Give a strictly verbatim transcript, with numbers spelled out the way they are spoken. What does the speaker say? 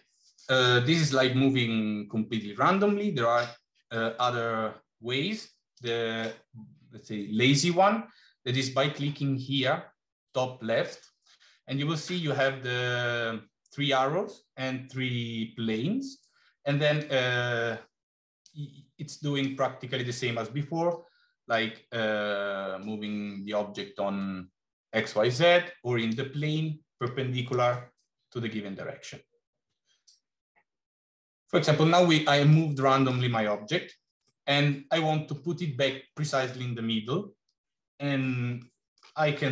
Uh, this is like moving completely randomly. There are uh, other ways. The, let's say, lazy one, that is by clicking here, top left, and you will see you have the three arrows and three planes. And then uh, it's doing practically the same as before, like uh, moving the object on X, Y, Z, or in the plane perpendicular to the given direction. For example, now we, I moved randomly my object, and I want to put it back precisely in the middle. And I can